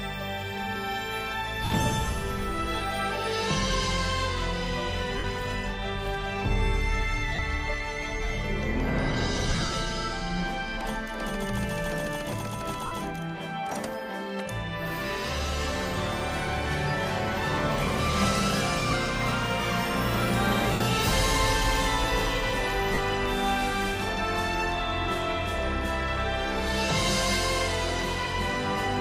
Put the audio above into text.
(no speech)